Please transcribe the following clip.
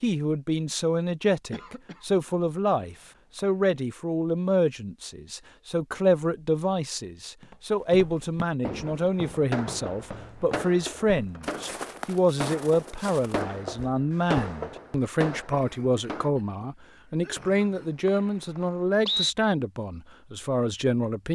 He who had been so energetic, so full of life, so ready for all emergencies, so clever at devices, so able to manage not only for himself, but for his friends. He was, as it were, paralysed and unmanned. The French party was at Colmar, and explained that the Germans had not a leg to stand upon, as far as general opinion